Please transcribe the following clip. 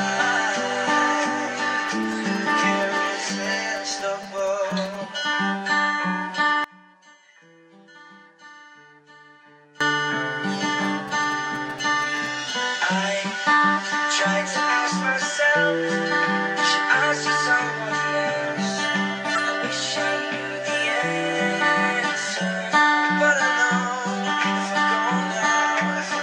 (no speech)